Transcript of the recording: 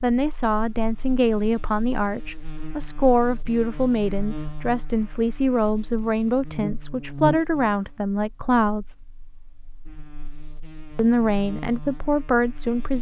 Then they saw, dancing gaily upon the arch, a score of beautiful maidens, dressed in fleecy robes of rainbow tints which fluttered around them like clouds in the rain, and the poor bird soon presented